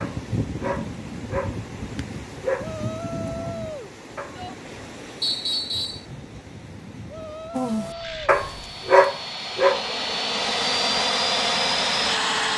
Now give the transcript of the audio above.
(no speech)